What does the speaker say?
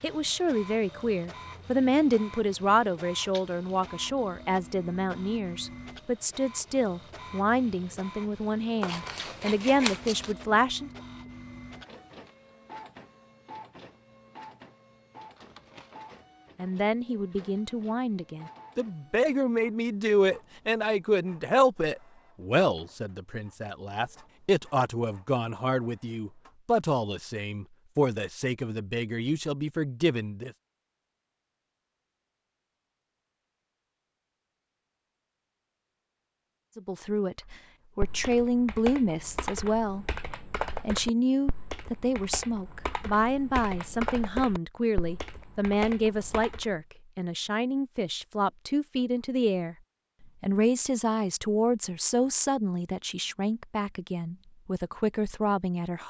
It was surely very queer, for the man didn't put his rod over his shoulder and walk ashore, as did the mountaineers, but stood still, winding something with one hand, and again the fish would flash and then he would begin to wind again. "The beggar made me do it, and I couldn't help it." "Well," said the prince at last, "it ought to have gone hard with you, but all the same, for the sake of the beggar you shall be forgiven this." Visible through it were trailing blue mists as well, and she knew that they were smoke. By and by something hummed queerly. The man gave a slight jerk, and a shining fish flopped 2 feet into the air, and raised his eyes towards her so suddenly that she shrank back again, with a quicker throbbing at her